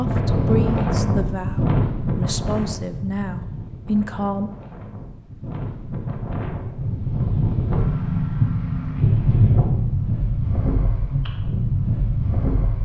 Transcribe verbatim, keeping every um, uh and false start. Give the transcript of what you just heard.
Soft breathes the vow, responsive now in calm.